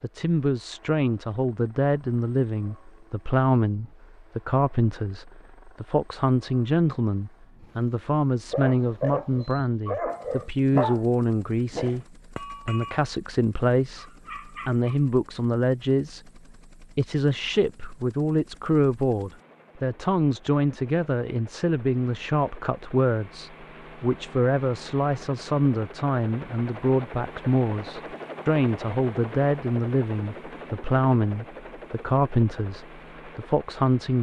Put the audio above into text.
The timbers strain to hold the dead and the living, the ploughmen, the carpenters, the fox-hunting gentlemen, and the farmers smelling of mutton brandy. The pews are worn and greasy, and the cassocks in place, and the hymn books on the ledges. It is a ship with all its crew aboard, their tongues joined together in syllabing the sharp-cut words, which forever slice asunder time and the broad-backed moors, strain to hold the dead and the living, the ploughmen, the carpenters, the fox-hunting